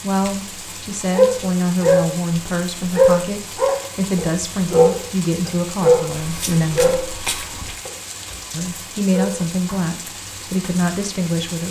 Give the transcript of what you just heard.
"Well," she said, pulling out her well-worn purse from her pocket, "if it does sprinkle, you get into a car alone, remember." He made out something black, but he could not distinguish whether